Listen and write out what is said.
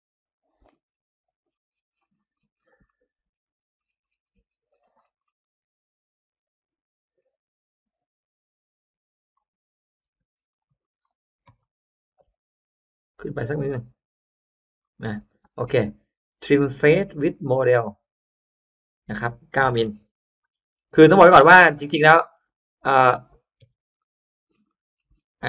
ขึ้นไปสักนิดนึงนะโอเค trim face with model นะครับ9 มิลคือต้องบอกก่อนว่าจริงๆแล้ว